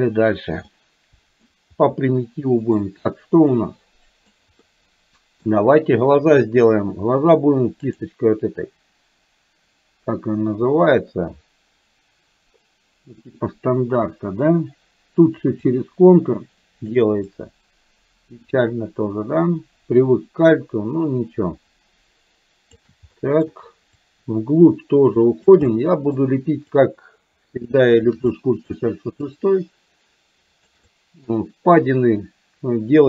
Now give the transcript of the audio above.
Дальше. По примитиву будем. Так, что у нас? Давайте глаза сделаем. Глаза будем кисточкой вот этой. Как она называется? Типа стандарта, да? Тут все через контур делается. Печально тоже, да? Привык к кальцию, ну ничего. Так. Вглубь тоже уходим. Я буду лепить, как всегда я леплю скульптуру с альфа-6. Впадины делать.